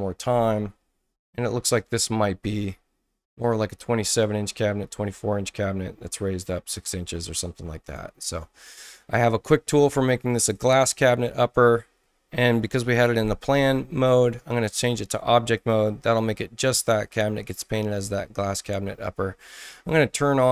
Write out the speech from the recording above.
more time. And it looks like this might be more like a 27-inch cabinet, 24-inch cabinet that's raised up 6 inches or something like that. So I have a quick tool for making this a glass cabinet upper. And because we had it in the plan mode, I'm going to change it to object mode. That'll make it just that cabinet gets painted as that glass cabinet upper. I'm going to turn on